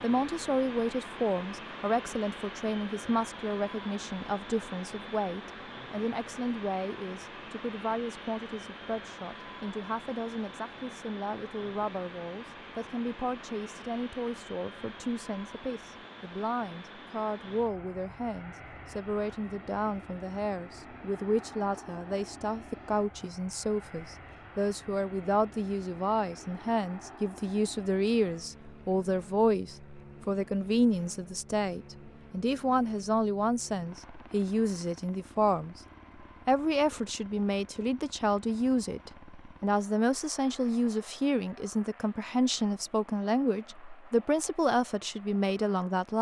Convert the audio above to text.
The Montessori-weighted forms are excellent for training his muscular recognition of difference of weight, and an excellent way is to put various quantities of birdshot into half a dozen exactly similar little rubber balls that can be purchased at any toy store for 2 cents apiece. The blind card wool with their hands, separating the down from the hairs, with which latter they stuff the couches and sofas. Those who are without the use of eyes and hands give the use of their ears or their voice for the convenience of the state, and if one has only 1 sense, he uses it in the farms. Every effort should be made to lead the child to use it, and as the most essential use of hearing is in the comprehension of spoken language, the principal effort should be made along that line.